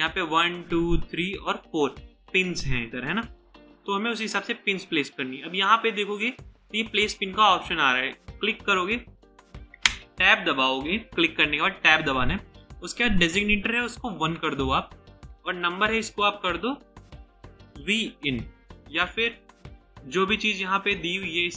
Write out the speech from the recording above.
यहाँ पे 1 2 3 और 4 पिन्स हैं इधर, है ना। तो हमें उस हिसाब से पिन्स प्लेस करनी है। अब यहाँ पे देखोगे तो ये प्लेस पिन का ऑप्शन आ रहा है, क्लिक करोगे, टैब दबाओगे, क्लिक करने के बाद टैब दबाना है। उसके बाद डेजिग्नेटर है उसको 1 कर दो आप, और नंबर है इसको आप कर दो V in, या फिर जो भी चीज़ यहाँ पे दी हुई है